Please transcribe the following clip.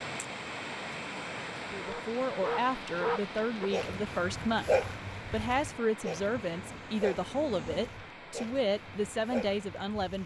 Before or after the third week of the first month, but has for its observance either the whole of it, to wit, the 7 days of unleavened